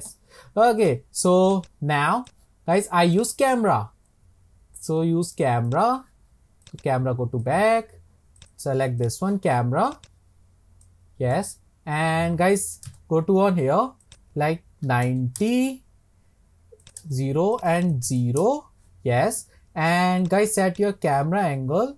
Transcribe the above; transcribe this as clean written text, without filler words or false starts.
Okay, so now guys, I use camera. So use camera. Camera, go to back, select this one, camera. Yes, and guys, go to on here like 90, 0 and 0. Yes, and guys, set your camera angle